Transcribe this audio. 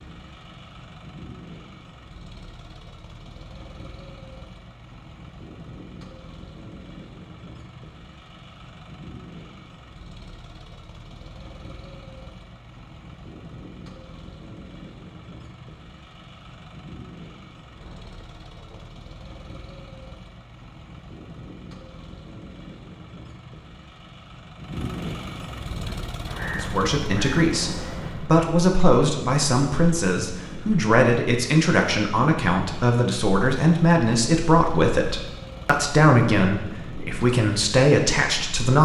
Worship into Greece, but was opposed by some princes who dreaded its introduction on account of the disorders and madness it brought with it. That's down again. If we can stay attached to the